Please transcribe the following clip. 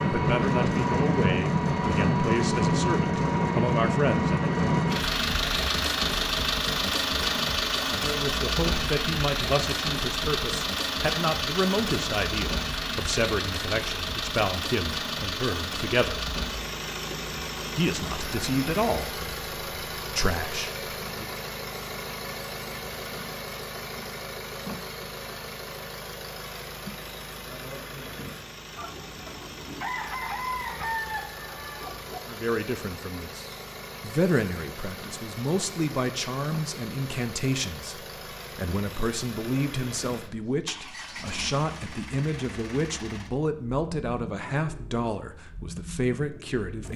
but better not to go away, again placed as a servant among our friends, I think. With the hope that he might thus achieve his purpose, had not the remotest idea of severing the connection which bound him and her together. He is not deceived at all. Trash. Very different from this. Veterinary practice was mostly by charms and incantations, and when a person believed himself bewitched, a shot at the image of the witch with a bullet melted out of $50 was the favorite curative